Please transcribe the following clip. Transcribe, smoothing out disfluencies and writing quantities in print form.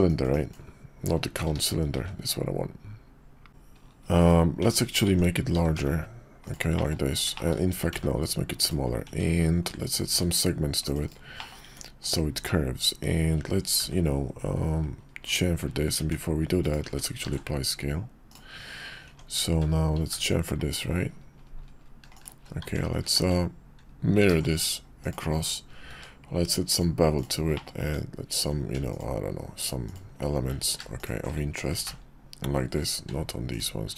cylinder, right? Not the count cylinder. That's what I want. Let's actually make it larger. Okay, like this. In fact, no, let's make it smaller. And let's add some segments to it so it curves. And let's, you know, chamfer this. And before we do that, let's actually apply scale. So now let's chamfer this, right? Okay, let's mirror this across. Let's add some bevel to it and let's some, you know, I don't know, some elements, okay, of interest. And like this, not on these ones,